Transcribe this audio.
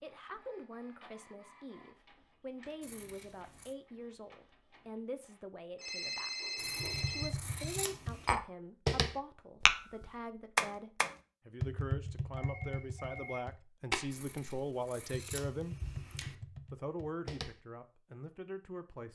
It happened one Christmas Eve when Daisy was about 8 years old, and this is the way it came about. She was holding out to him a bottle with a tag that read, "Have you the courage to climb up there beside the black and seize the control while I take care of him?" Without a word, he picked her up and lifted her to her place